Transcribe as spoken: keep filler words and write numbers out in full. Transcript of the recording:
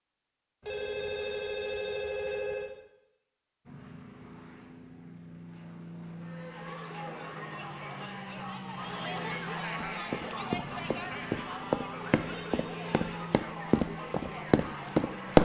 (no speech)